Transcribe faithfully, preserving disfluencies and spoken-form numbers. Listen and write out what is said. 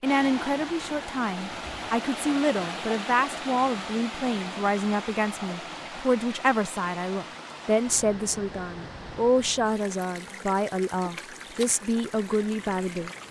In an incredibly short time, I could see little but a vast wall of blue plains rising up against me, towards whichever side I looked. Then said the Sultan, O Shahrazad, by Allah, this be a goodly parable.